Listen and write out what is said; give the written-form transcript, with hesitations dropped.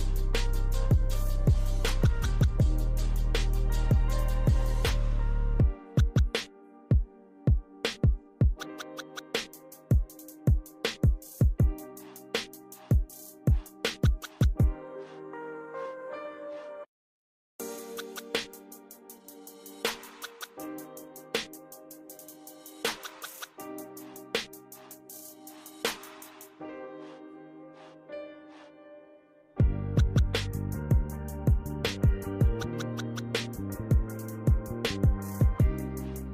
(no speech)